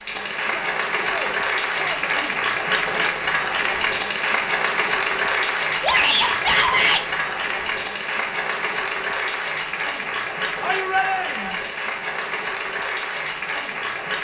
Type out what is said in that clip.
(no speech)